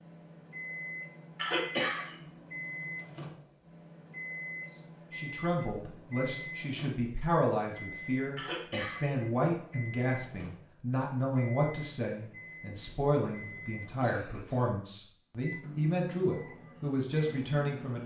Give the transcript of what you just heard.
She trembled, lest she should be paralyzed with fear and stand white and gasping, not knowing what to say, and spoiling the entire performance. He met Druid, who was just returning from a